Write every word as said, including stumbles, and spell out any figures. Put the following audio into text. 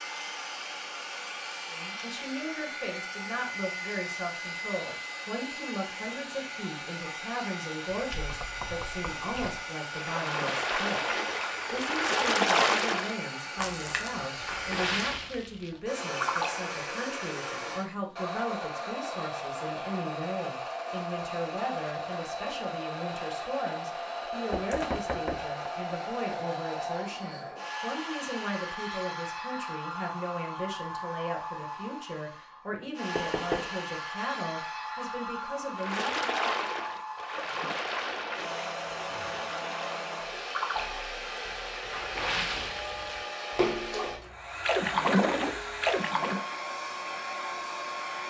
And she knew her face did not look very self-controlled. One can look hundreds of feet into caverns and gorges that seem almost like the bottom of this pit. This is strange that other lands find this out and does not care to do business with such a country or help develop its resources in any way. In winter weather, and especially in winter storms, be aware of this danger and avoid overexertion. One reason why the people of this country have no ambition to lay up for the future or even get large herds of cattle has been because of the